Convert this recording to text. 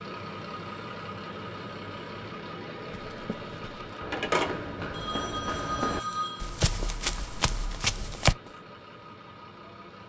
(no speech)